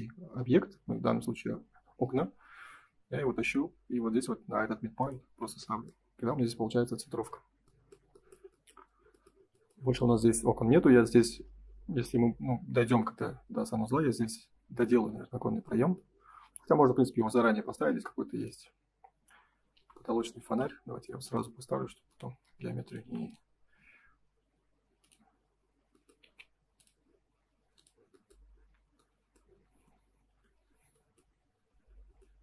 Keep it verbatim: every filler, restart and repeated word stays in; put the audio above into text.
объект, в данном случае окна, я его тащу и вот здесь вот на этот midpoint просто ставлю. Тогда у меня здесь получается центровка. Больше у нас здесь окон нету, я здесь, если мы ну, дойдем как-то до санузла, я здесь доделаю, наверное, оконный проем. Хотя можно, в принципе, его заранее поставить, здесь какой-то есть потолочный фонарь. Давайте я его сразу поставлю, чтобы потом геометрию не...